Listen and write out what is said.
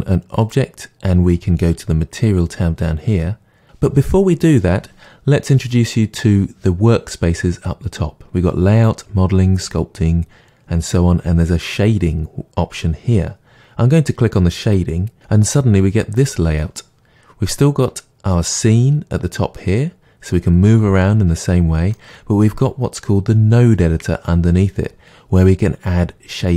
an object, and we can go to the Material tab down here. But before we do that, let's introduce you to the workspaces up the top. We've got Layout, Modeling, Sculpting, and so on, and there's a Shading option here. I'm going to click on the Shading, and suddenly we get this layout. We've still got our scene at the top here, so we can move around in the same way, but we've got what's called the Node Editor underneath it, where we can add shading.